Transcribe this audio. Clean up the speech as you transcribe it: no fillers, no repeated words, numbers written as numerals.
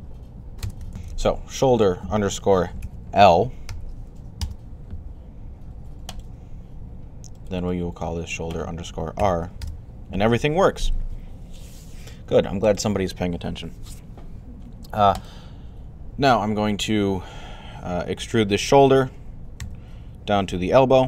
So shoulder underscore L. Then we will call this shoulder underscore R. And everything works. Good. I'm glad somebody's paying attention. Now I'm going to extrude this shoulder down to the elbow.